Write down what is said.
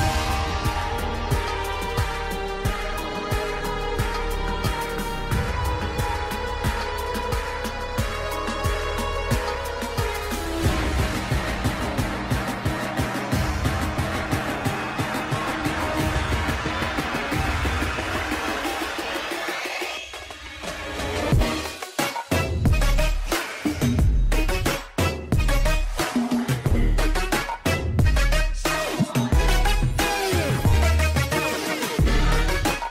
(no speech)